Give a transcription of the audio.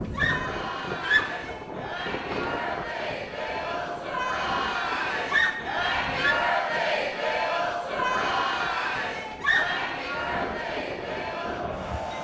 (no speech)